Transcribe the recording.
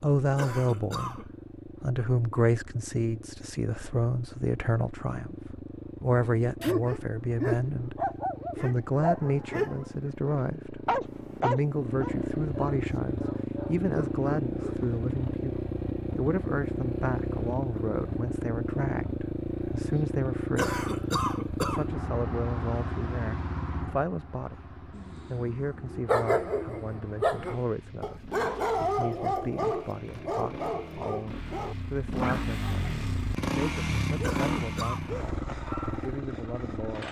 O thou well-born, unto whom grace concedes to see the thrones of the eternal triumph, or ever yet warfare be abandoned, from the glad nature whence it is derived, the mingled virtue through the body shines, even as gladness through the living pupil. It would have urged them back along the road whence they were dragged, as soon as they were free. Such a solid will is all too rare. If I was body, then we here conceive not how one dimension tolerates another. It needs must be as body as body, all for this last mention, make us such a medical doctrine, giving the beloved Lord